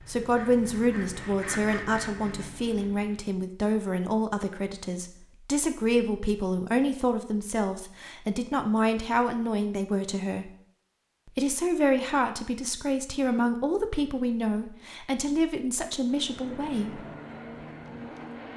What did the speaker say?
So Godwin's rudeness towards her and utter want of feeling ranked him with Dover and all other creditors, disagreeable people who only thought of themselves and did not mind how annoying they were to her. It is so very hard to be disgraced here among all the people we know, and to live in such a miserable way.